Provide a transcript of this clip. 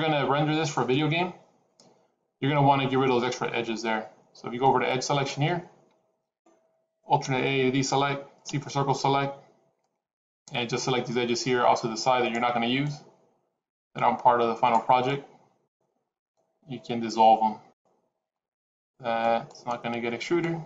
going to render this for a video game, you're going to want to get rid of those extra edges there. So if you go over to edge selection here, alternate A to D select, C for circle select, and just select these edges here off to the side that you're not going to use, that aren't part of the final project. You can dissolve them. That's not going to get extruded.